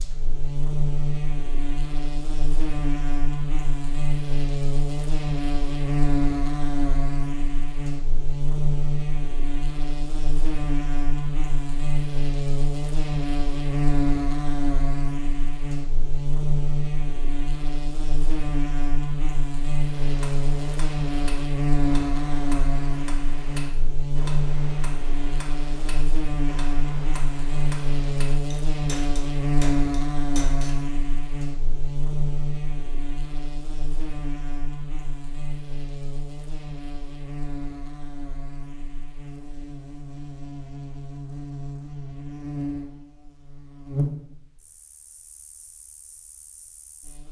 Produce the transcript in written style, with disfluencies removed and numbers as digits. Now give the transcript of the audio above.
(no speech)